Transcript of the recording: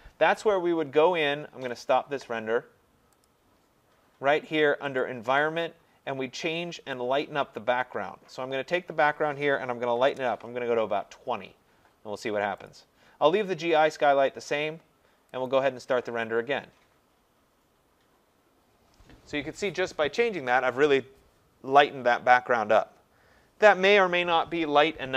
That's where we would go in. I'm going to stop this render. Right here under Environment, and we change and lighten up the background. So I'm going to take the background here and I'm going to lighten it up. I'm going to go to about 20, and we'll see what happens. I'll leave the GI skylight the same, and we'll go ahead and start the render again. So you can see just by changing that, I've really lightened that background up. That may or may not be light enough.